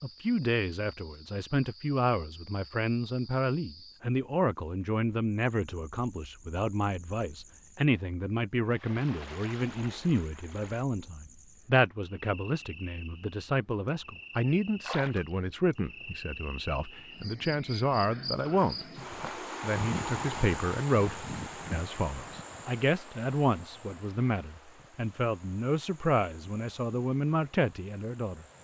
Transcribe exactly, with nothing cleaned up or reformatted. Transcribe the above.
A few days afterwards I spent a few hours with my friends and Paralis, and the oracle enjoined them never to accomplish, without my advice, anything that might be recommended or even insinuated by Valentine. That was the cabalistic name of the disciple of Eskel. I needn't send it when it's written, he said to himself, and the chances are that I won't. Then he took his paper and wrote as follows. I guessed at once what was the matter, and felt no surprise when I saw the woman Marchetti and her daughter.